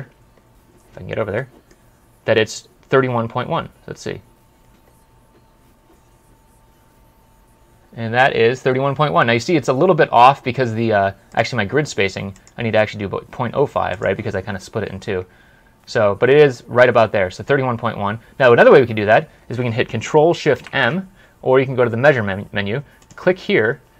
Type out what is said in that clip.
if I can get over there, that it's 31.1. Let's see. And that is 31.1. Now you see it's a little bit off because the actually my grid spacing, I need to actually do about 0.05, right? Because I kind of split it in two. So, but it is right about there, so 31.1. Now another way we can do that is we can hit Control-Shift-M, or you can go to the Measure menu, click here,